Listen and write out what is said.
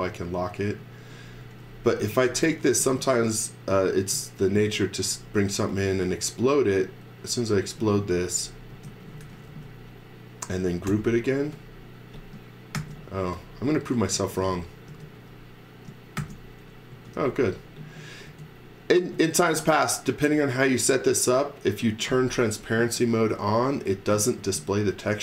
I can lock it. But if I take this, sometimes it's the nature to bring something in and explode it. As soon as I explode this and then group it again. Oh, I'm going to prove myself wrong. Oh, good. In times past, depending on how you set this up, if you turn transparency mode on, it doesn't display the texture.